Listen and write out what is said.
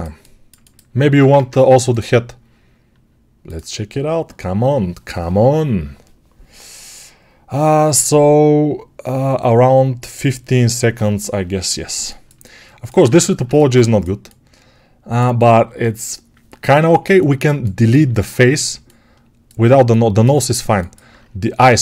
Maybe you want also the hat. Let's check it out. Come on, come on. Around 15 seconds, I guess, yes. Of course, this with topology is not good, but it's kind of okay. We can delete the face without the nose. The nose is fine. The eyes